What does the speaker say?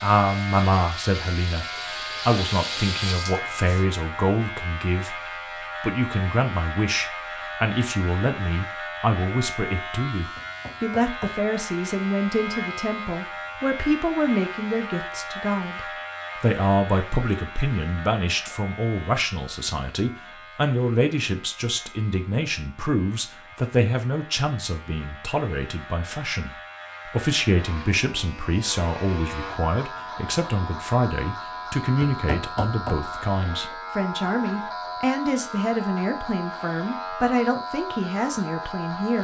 "Mamma," said Helena, "I was not thinking of what fairies or gold can give, but you can grant my wish, and if you will let me, I will whisper it to you." He left the Pharisees and went into the temple, where people were making their gifts to God. "They are by public opinion banished from all rational society, and your ladyship's just indignation proves that they have no chance of being tolerated by fashion. Officiating bishops and priests are always required, except on Good Friday, to communicate under both kinds." "French army, and is the head of an airplane firm, but I don't think he has an airplane here."